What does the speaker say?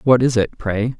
What is it, pray?